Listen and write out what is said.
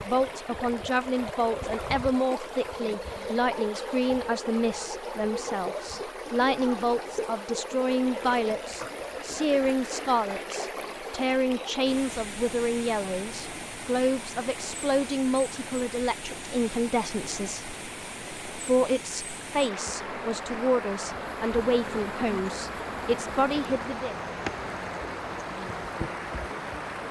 Bolt upon javelin bolt, and ever more thickly, lightnings green as the mists themselves. Lightning bolts of destroying violets, searing scarlets, tearing chains of withering yellows, globes of exploding multicoloured electric incandescences. For its face was toward us and away from the cones, its body hid within.